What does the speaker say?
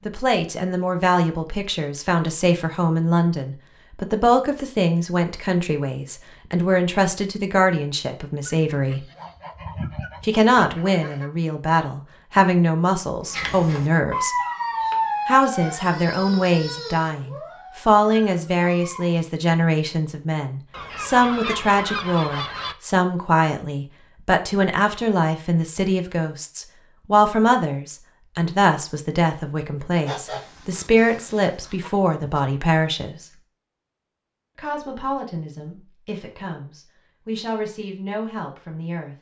The plate and the more valuable pictures found a safer home in London, but the bulk of the things went country ways, and were entrusted to the guardianship of Miss Avery. She cannot win in a real battle, having no muscles, only nerves. Houses have their own ways of dying, falling as variously as the generations of men, some with a tragic roar, some quietly, but to an afterlife in the city of ghosts, while from others, and thus was the death of Wickham Place, the spirit slips before the body perishes. Cosmopolitanism, if it comes, we shall receive no help from the earth.